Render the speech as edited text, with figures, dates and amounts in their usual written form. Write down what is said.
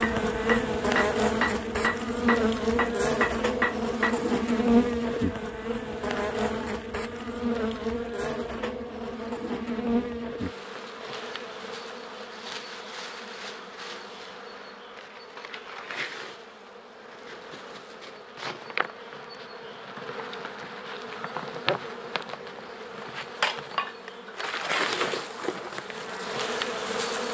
(no speech)